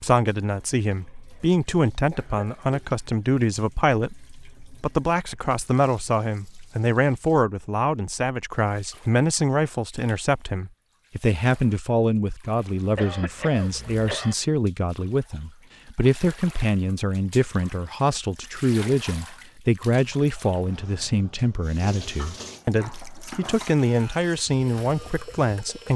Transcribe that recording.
Sangha did not see him, being too intent upon the unaccustomed duties of a pilot, but the blacks across the meadow saw him, and they ran forward with loud and savage cries, menacing rifles to intercept him. If they happen to fall in with godly lovers and friends, they are sincerely godly with them. But if their companions are indifferent or hostile to true religion, they gradually fall into the same temper and attitude. He took in the entire scene in one quick glance and